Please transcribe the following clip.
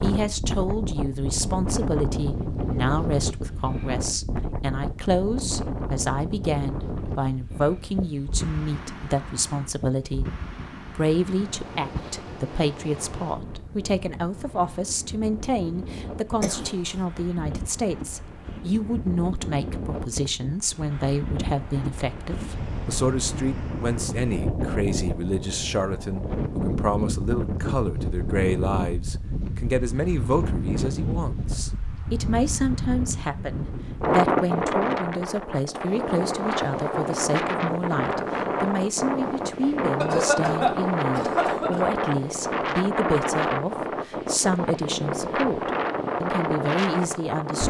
He has told you the responsibility now rests with Congress, and I close, as I began, by invoking you to meet that responsibility, bravely to act the patriot's part. We take an oath of office to maintain the Constitution of the United States. You would not make propositions when they would have been effective. The sort of street whence any crazy religious charlatan who can promise a little color to their grey lives can get as many votaries as he wants. It may sometimes happen that when tall windows are placed very close to each other for the sake of more light, the masonry between them will stand in need, or at least be the better of, some additional support. It can be very easily understood